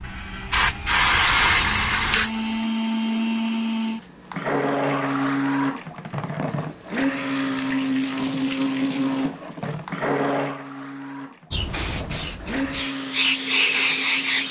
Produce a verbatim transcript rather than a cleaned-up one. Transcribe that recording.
(no speech)